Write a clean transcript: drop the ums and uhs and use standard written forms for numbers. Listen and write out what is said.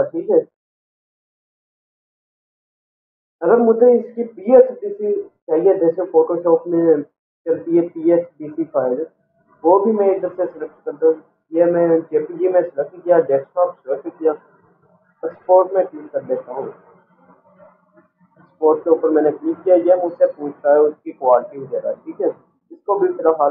ठीक है। अगर मुझे इसकी PSBC चाहिए, जैसे फोटोशॉप में चलती है PSBC फाइल, वो भी मैं इधर से सिलेक्ट कर दूँ। ये मैं JPG में सिलेक्ट किया, डेस्कटॉप सिलेक्ट किया, एक्सपोर्ट में क्लिक कर देता हूँ। एक्सपोर्ट के ऊपर मैंने क्लिक किया, ये मुझसे पूछता है उसकी क्वालिटी वगैरह, ठीक है। इसको भी फिलहाल